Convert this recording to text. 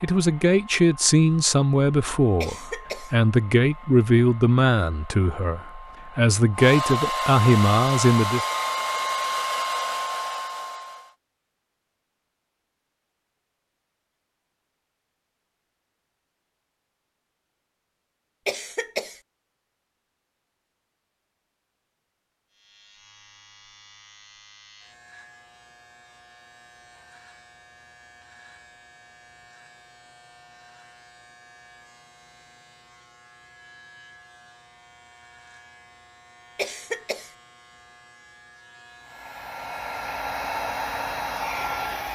It was a gate she had seen somewhere before, and the gate revealed the man to her, as the gate of Ahimaaz in the distance.